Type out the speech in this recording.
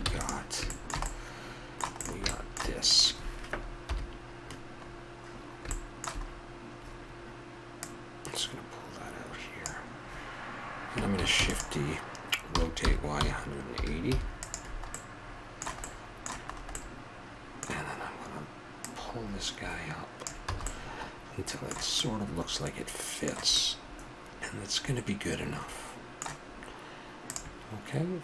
We got this. I'm just going to pull that out here. And I'm going to shift D, rotate Y 180. And then I'm going to pull this guy up until it sort of looks like it fits. And it's going to be good enough. Okay,